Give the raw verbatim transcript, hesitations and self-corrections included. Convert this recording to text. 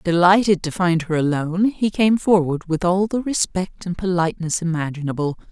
Delighted to find her alone, he came forward with all the respect and politeness imaginable,